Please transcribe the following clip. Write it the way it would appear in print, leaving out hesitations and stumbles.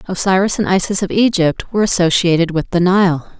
Osiris and Isis of Egypt were associated with the Nile.